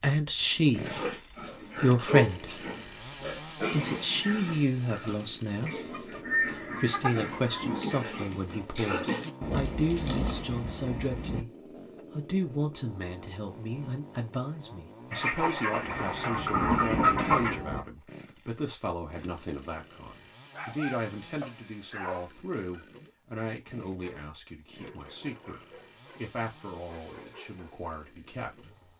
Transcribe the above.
And she, your friend, is it she you have lost now? Christina questioned softly when he paused. I do miss John so dreadfully. I do want a man to help me and advise me. I suppose you ought to have some sort of cloak and cage about him, but this fellow had nothing of that kind. Indeed, I have intended to do so all through, and I can only ask you to keep my secret, if after all it should require to be kept.